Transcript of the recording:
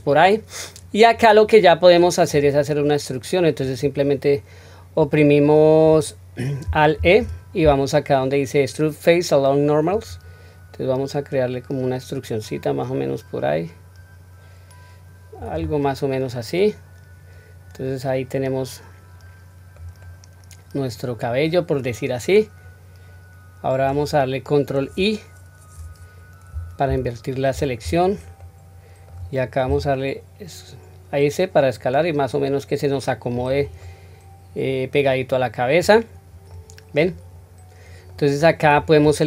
por ahí. Y acá lo que ya podemos hacer es hacer una instrucción, entonces simplemente oprimimos Alt E y vamos acá donde dice Extrude Face Along Normals. Entonces vamos a crearle como una instruccióncita más o menos por ahí, algo más o menos así. Entonces ahí tenemos nuestro cabello, por decir así. Ahora vamos a darle Control I para invertir la selección, y acá vamos a darle a ese para escalar y más o menos que se nos acomode pegadito a la cabeza. ¿Ven? Entonces acá podemos